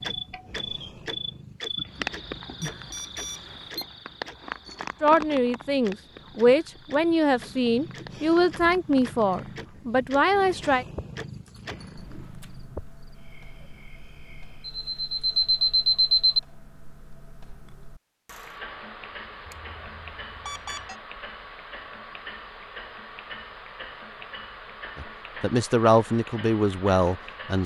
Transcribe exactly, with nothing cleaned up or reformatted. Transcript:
Extraordinary things, which, when you have seen, you will thank me for. But while I strike... That Mister Ralph Nickleby was well and